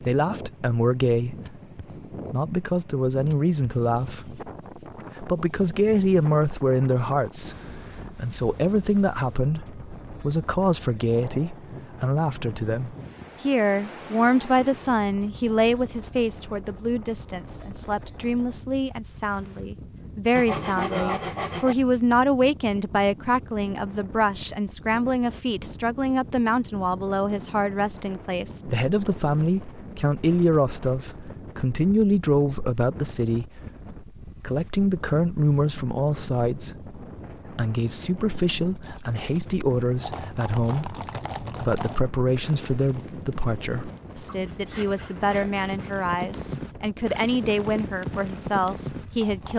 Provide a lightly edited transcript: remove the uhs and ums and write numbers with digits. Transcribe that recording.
They laughed and were gay, not because there was any reason to laugh, but because gaiety and mirth were in their hearts, and so everything that happened was a cause for gaiety and laughter to them. Here, warmed by the sun, he lay with his face toward the blue distance and slept dreamlessly and soundly, very soundly, for he was not awakened by a crackling of the brush and scrambling of feet struggling up the mountain wall below his hard resting place. The head of the family, Count Ilya Rostov, continually drove about the city, collecting the current rumors from all sides, and gave superficial and hasty orders at home about the preparations for their departure. That he was the better man in her eyes, and could any day win her for himself. He had killed